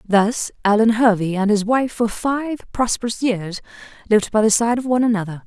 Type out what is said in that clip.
Thus Alan Hervey and his wife for 5 prosperous years lived by the side of one another.